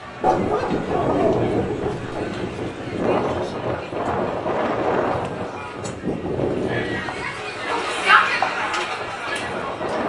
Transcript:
(no speech)